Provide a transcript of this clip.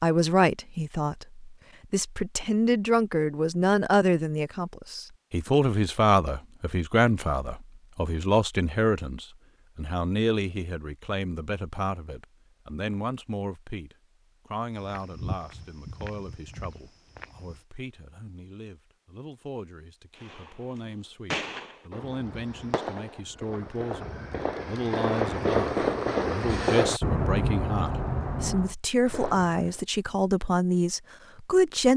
I was right, he thought. This pretended drunkard was none other than the accomplice. He thought of his father, of his grandfather, of his lost inheritance, and how nearly he had reclaimed the better part of it, and then once more of Pete, crying aloud at last in the coil of his trouble. Oh, if Pete had only lived! The little forgeries to keep her poor name sweet, the little inventions to make his story plausible, the little lies of love, the little jests of a breaking heart. And with tearful eyes that she called upon these good, gentle